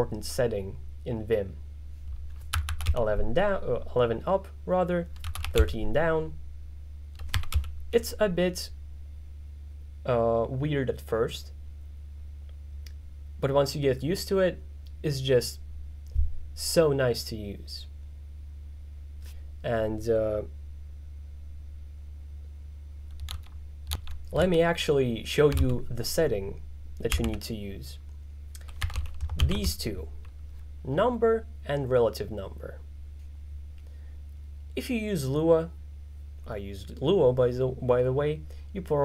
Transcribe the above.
important setting in Vim. 11 up rather, 13 down. It's a bit weird at first, but once you get used to it, it's just so nice to use. And let me actually show you the setting that you need to use. These two, number and relative number. If you use Lua, I used Lua by the way, you